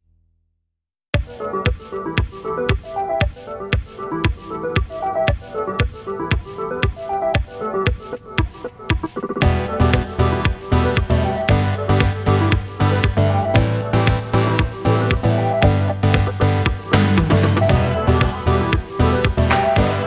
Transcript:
(no speech)